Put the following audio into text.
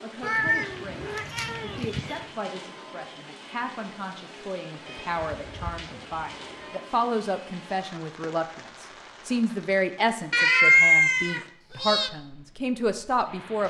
A coquettish ring, if we accept by this expression a half-unconscious toying with the power that charms and binds, that follows up confession with reluctance, seems the very essence of Chopin's beat heart tones, came to a stop before a